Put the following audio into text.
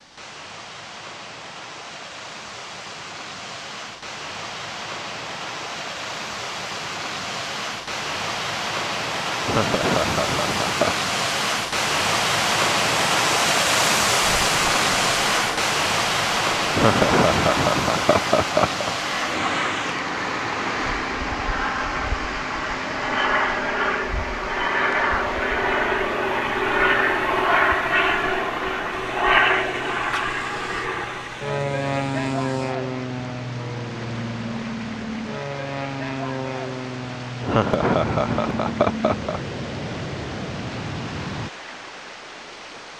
(no speech)